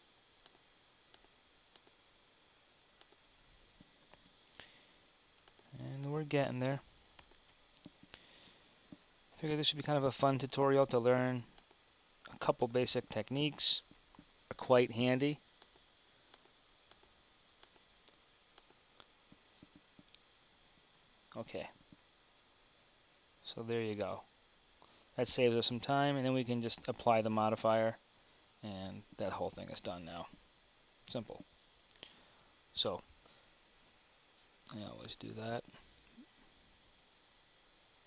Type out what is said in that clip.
And we're getting there. I figured this should be kind of a fun tutorial to learn a couple basic techniques. They're quite handy. Okay. So there you go. That saves us some time, and then we can just apply the modifier, and that whole thing is done now. Simple. So I always do that.